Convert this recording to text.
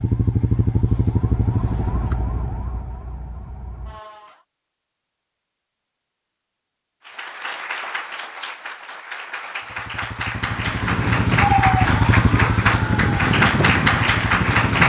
(no speech)